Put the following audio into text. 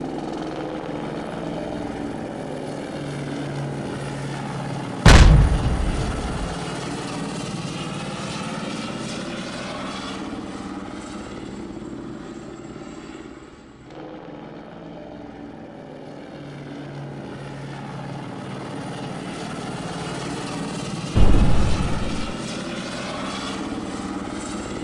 (no speech)